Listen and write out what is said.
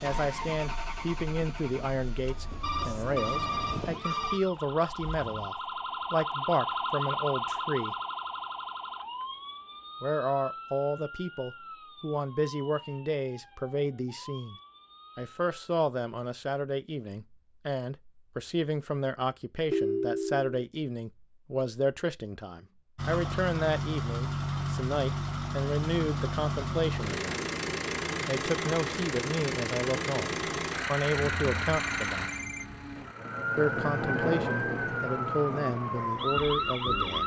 As I stand peeping in through the iron gates and rails, I can feel the rusty metal off, like bark from an old tree. Where are all the people who on busy working days pervade these scenes? I first saw them on a Saturday evening, and, perceiving from their occupation that Saturday evening was their trysting time, I returned that evening, tonight, and renewed the contemplation of them. They took no heed of me as I looked on, unable to account for them. Their contemplation had until then been the order of the day.